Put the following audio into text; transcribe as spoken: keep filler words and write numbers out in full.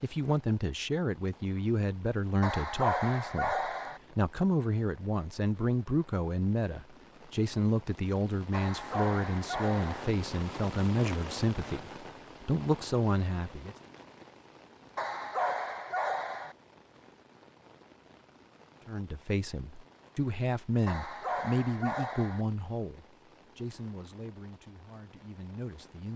If you want them to share it with you, you had better learn to talk nicely. Now come over here at once, and bring Bruco and Meta." Jason looked at the older man's florid and swollen face and felt a measure of sympathy. "Don't look so unhappy. It's turned to face him. Two half men, maybe we equal one whole." Jason was laboring too hard to even notice the